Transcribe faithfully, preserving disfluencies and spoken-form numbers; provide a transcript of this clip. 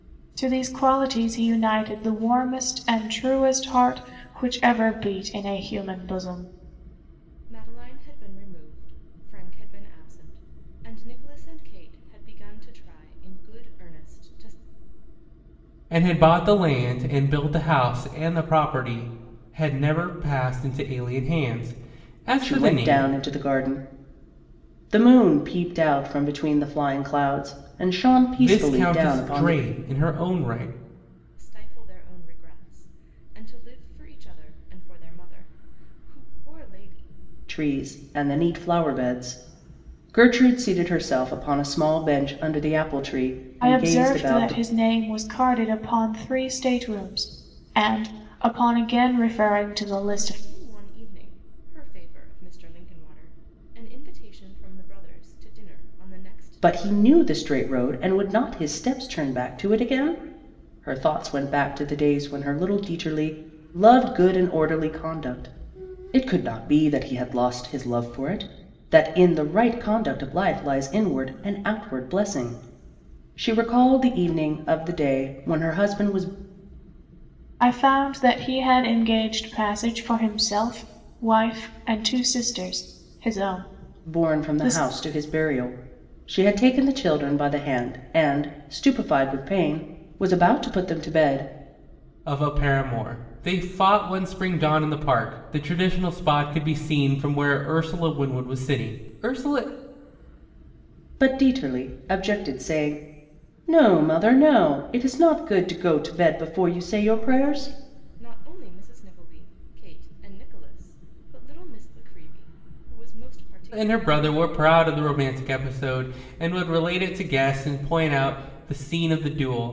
To these qualities he united the warmest and truest heart which ever beat in a human bosom. Madeline had been removed, Frank had been absent, and Nicholas and Kate had begun to try in good earnest to... and had bought the land and built the house, and the property had never passed into alien hands. As she for the went name, down into the garden. The moon peeped out from between the flying clouds, and shone peacefully down upon the... This Countess Grey, in her own right, stifle their own regrets, and to live for each other and for their mother, who, poor lady... Trees, and the neat flower beds. Gertrude seated herself upon a small bench under the apple tree, and I observed that the... his name was carded upon three staterooms, and, upon again referring to the list of... One evening, her favor of Mister Linkinwater, an invitation from the brothers to dinner on the next... But he knew the straight road, and would not his steps turn back to it again? Her thoughts went back to the days when her little Dieterli loved good and orderly conduct. It could not be that he had lost his love for it, that in the right conduct of life lies inward and outward blessing. She recalled the evening of the day when her husband was... I found that he had engaged passage for himself, wife, and two sisters, his own, borne from the this... house to his burial. She had taken the children by the hand, and, stupefied with pain, was about to put them to bed. Of a paramour. They fought one spring dawn in the park. The traditional spot could be seen from where Ursula Winwood was sitting. Ursula... But Dieterli objected, saying, "No, mother, no. It is not good to go to bed before you say your prayers." Not only Missus Nickleby, Kate, and Nicholas, but little Miss La Creevy, who was most particular... And her brother were proud of the romantic episode, and would relate it to guests and point out the scene of the duel.